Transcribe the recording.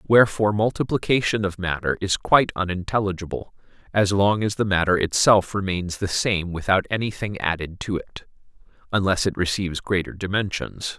Wherefore multiplication of matter is quite unintelligible, as long as the matter itself remains the same without anything added to it, unless it receives greater dimensions.